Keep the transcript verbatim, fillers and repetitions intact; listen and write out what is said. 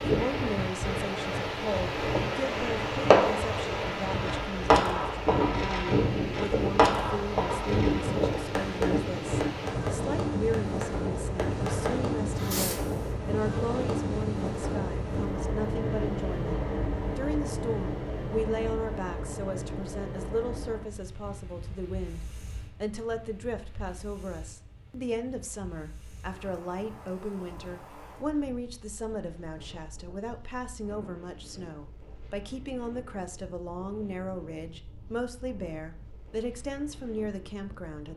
The ordinary sensations of cold give her a clear conception of that which comes next, with want of food and sleep in such exposure as this. The slight weariness of my sleep is soon resting away, and our glorious morning-lit sky promised nothing but enjoyment. During the storm, we lay on our backs so as to present as little surface as possible to the wind, and to let the drift pass over us. At the end of summer, after a light, open winter, one may reach the summit of Mount Shasta without passing over much snow, by keeping on the crest of a long, narrow ridge, mostly bare, that extends from near the campground